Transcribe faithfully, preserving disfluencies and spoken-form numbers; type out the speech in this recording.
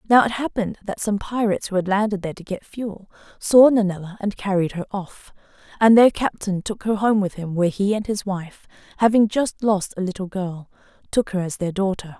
Now it happened that some pirates who had landed there to get fuel saw Nanella and carried her off, and their captain took her home with him, where he and his wife, having just lost a little girl, took her as their daughter.